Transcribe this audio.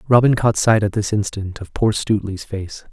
Robin caught sight at this instant of poor Stutely's face.